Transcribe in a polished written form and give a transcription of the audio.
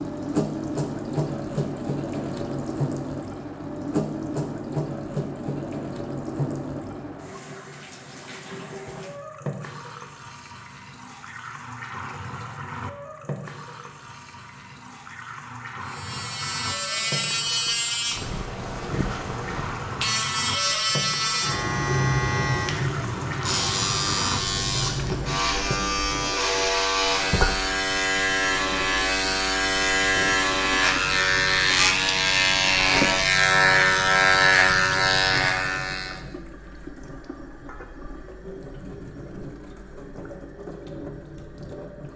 (no speech)